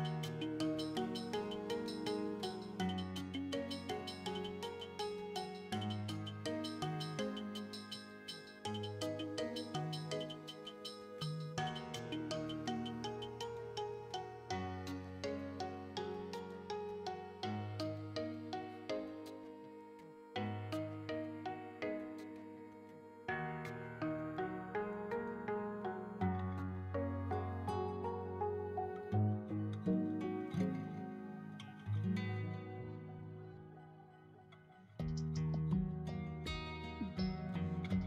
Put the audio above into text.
(no speech)